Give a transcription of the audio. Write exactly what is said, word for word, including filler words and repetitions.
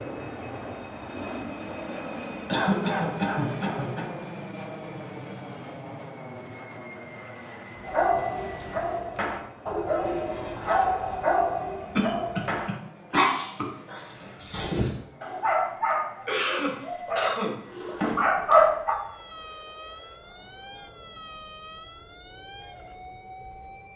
(no speech)